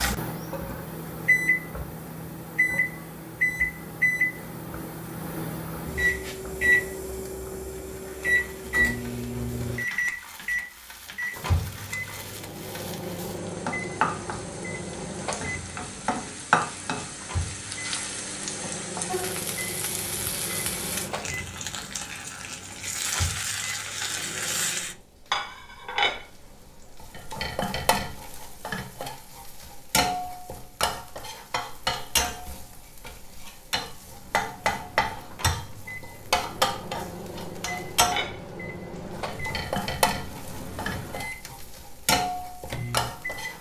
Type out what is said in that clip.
(no speech)